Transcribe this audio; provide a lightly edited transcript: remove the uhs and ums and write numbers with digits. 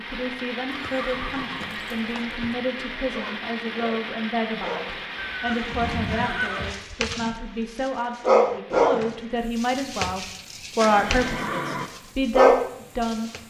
Produce even further punishment than being committed to prison as a rogue and vagabond. And of course, ever afterwards, his mouth would be so obstinately closed that he might as well, for our purposes, be deaf, dumb,